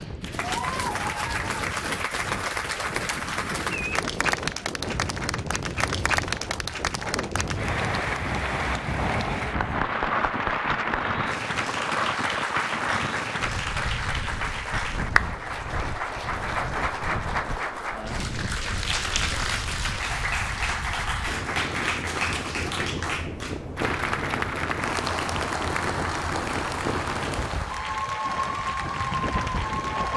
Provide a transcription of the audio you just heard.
(no speech)